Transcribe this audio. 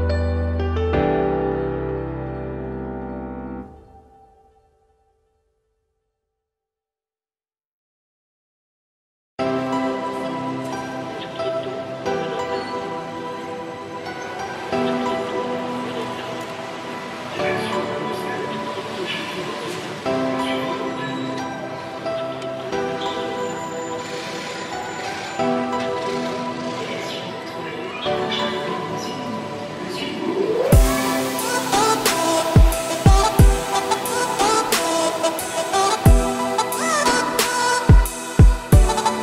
(no speech)